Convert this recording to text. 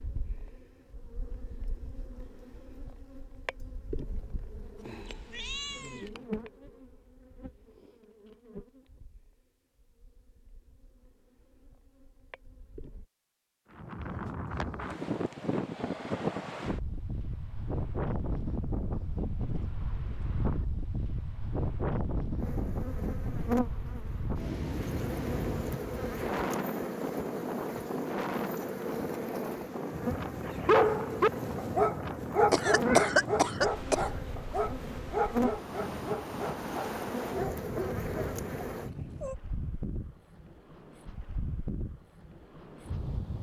(no speech)